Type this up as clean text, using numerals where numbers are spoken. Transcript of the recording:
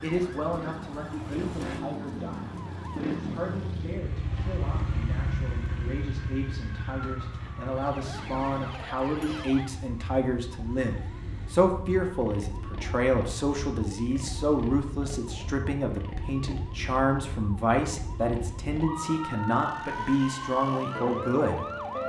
It is well enough to let the ape and tiger die, but it is hardly fair to kill off the naturally courageous apes and tigers and allow the spawn of cowardly apes and tigers to live. So fearful is its portrayal of social disease, so ruthless its stripping of the painted charms from vice, that its tendency cannot but be strongly for good.